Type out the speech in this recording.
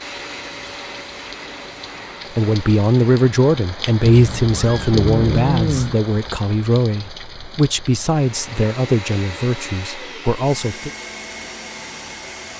and went beyond the River Jordan and bathed himself in the warm baths that were at Kali Roe, which, besides their other general virtues, were also